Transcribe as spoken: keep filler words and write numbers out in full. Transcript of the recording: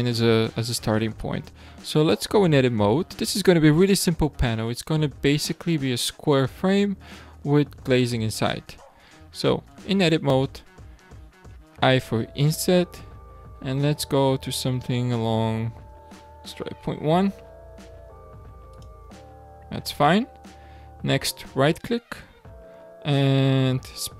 as a, as a starting point. So let's go in edit mode. This is going to be a really simple panel. It's going to basically be a square frame with glazing inside. So in edit mode, I for inset, and let's go to something along, let's try zero point one. That's fine. Next, right click and